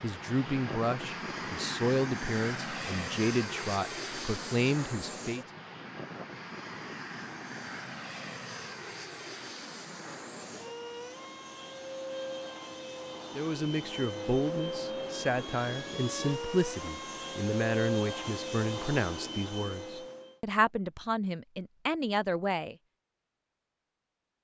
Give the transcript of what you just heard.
His drooping brush, his soiled appearance, and jaded trot proclaimed his fate. There was a mixture of boldness, satire, and simplicity in the manner in which Miss Vernon pronounced these words. It happened upon him in any other way.